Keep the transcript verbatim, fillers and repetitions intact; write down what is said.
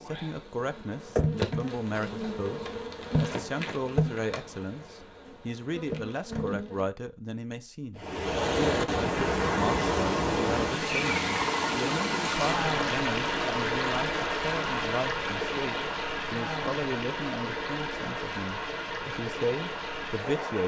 Setting up correctness that Bumble Merrick proposed as the central literary excellence, he is really a less correct writer than he may seem. Scholarly living in the full sense of him, as we say, the vitiated.